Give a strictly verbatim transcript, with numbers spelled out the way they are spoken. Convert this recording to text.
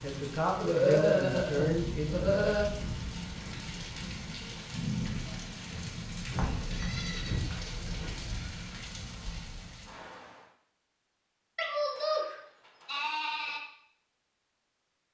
At the top of the hill and turn into the...